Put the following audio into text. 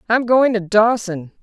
I'm going to Dawson.